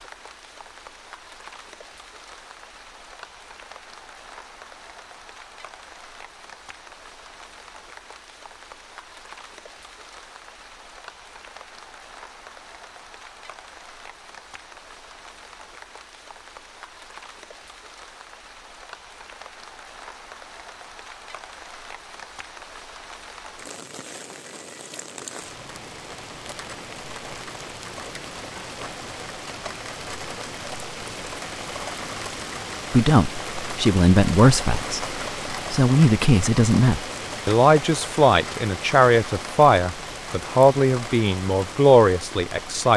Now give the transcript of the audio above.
We don't. She will invent worse facts. So in either case, it doesn't matter. Elijah's flight in a chariot of fire could hardly have been more gloriously exciting.